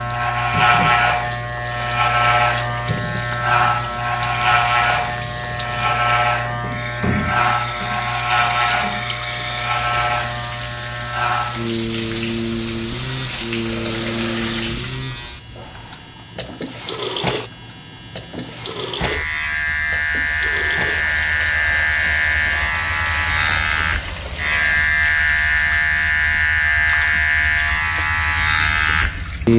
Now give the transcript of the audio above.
(no speech)